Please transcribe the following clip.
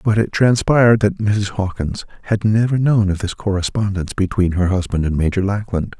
But it transpired that Mrs. Hawkins had never known of this correspondence between her husband and Major Lackland.